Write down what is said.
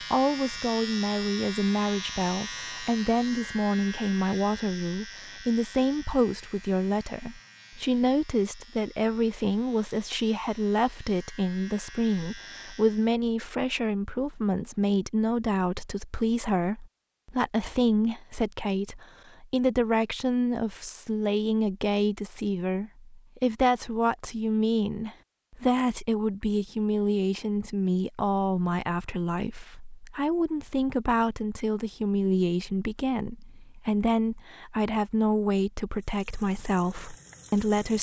All was going merry as a marriage bell, and then this morning came my Waterloo, in the same post with your letter." She noticed that everything was as she had left it in the spring, with many fresher improvements made no doubt to please her. "That a thing," said Kate, "in the direction of slaying a gay deceiver, if that's what you mean. That it would be a humiliation to me all my after life. I wouldn't think about until the humiliation began, and then I'd have no way to protect myself." And letter